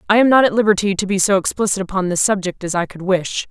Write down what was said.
I am not at liberty to be so explicit upon this subject as I could wish.